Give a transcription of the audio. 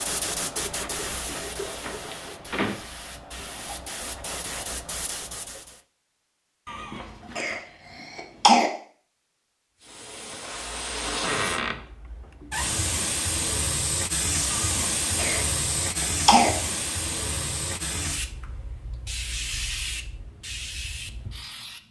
(no speech)